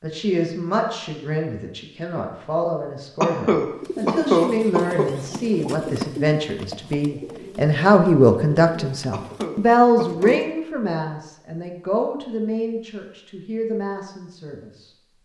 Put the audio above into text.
but she is much chagrined that she cannot follow and escort him until she may learn and see what this adventure is to be, and how he will conduct himself. Bells ring for Mass, and they go to the main church to hear the Mass in service.